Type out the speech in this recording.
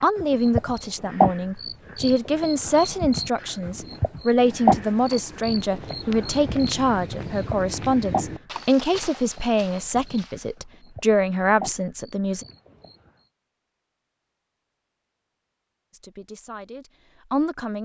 On leaving the cottage that morning, she had given certain instructions relating to the modest stranger who had taken charge of her correspondence, in case of his paying a second visit during her absence at the museum, to be decided on the coming